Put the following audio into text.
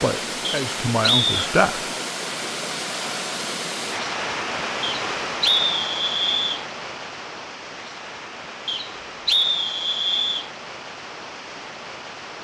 But as to my uncle's death,